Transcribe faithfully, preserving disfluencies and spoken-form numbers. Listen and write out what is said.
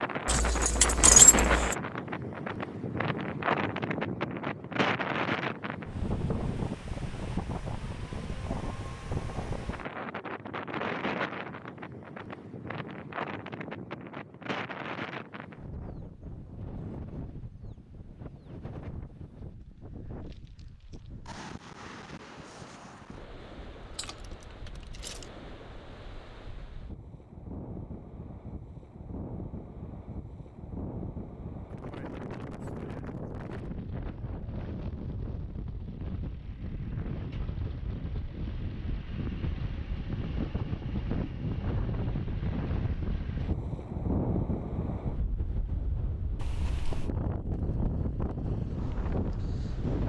(no speech)